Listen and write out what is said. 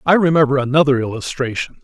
I remember another illustration.